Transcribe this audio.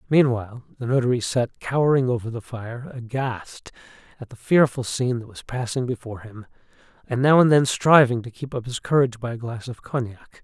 Meanwhile, the notary sat cowering over the fire, aghast at the fearful scene that was passing before him, and now and then striving to keep up his courage by a glass of cognac.